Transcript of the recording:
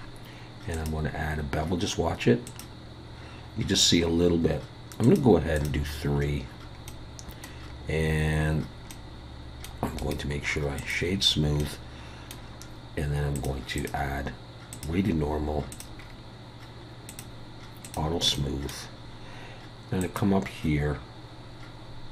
And I'm going to add a bevel. Just watch it. You just see a little bit. I'm going to go ahead and do 3. And I'm going to make sure I shade smooth. And then I'm going to add weighted normal, auto smooth. I'm going to come up here